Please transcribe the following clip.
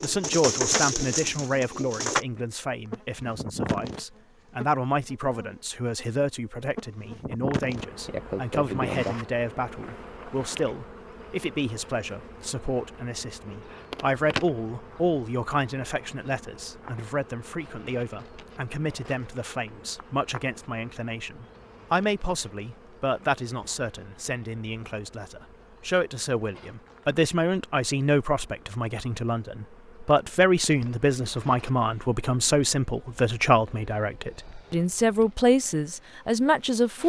The St George will stamp an additional ray of glory to England's fame if Nelson survives, and that almighty Providence, who has hitherto protected me in all dangers and covered my head in the day of battle, will still, if it be his pleasure, support and assist me. I have read all your kind and affectionate letters, and have read them frequently over, and committed them to the flames, much against my inclination. I may possibly, but that is not certain, send in the enclosed letter. Show it to Sir William. At this moment I see no prospect of my getting to London, but very soon the business of my command will become so simple that a child may direct it. In several places, as much as a